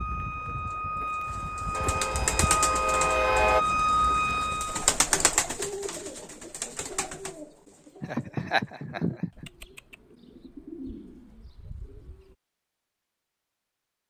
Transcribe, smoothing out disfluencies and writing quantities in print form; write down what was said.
(no speech)